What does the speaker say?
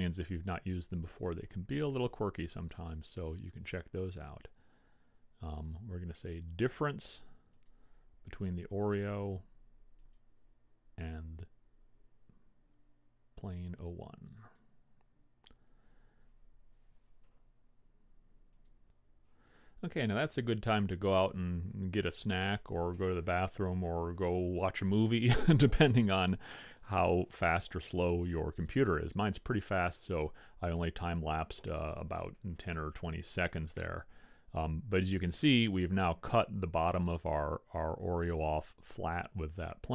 If you've not used them before, they can be a little quirky sometimes, so you can check those out. We're going to say difference between the Oreo and plane 01. Okay, now that's a good time to go out and get a snack or go to the bathroom or go watch a movie, depending on how fast or slow your computer is. Mine's pretty fast, so I only time-lapsed about 10 or 20 seconds there. But as you can see, we've now cut the bottom of our Oreo off flat with that plane.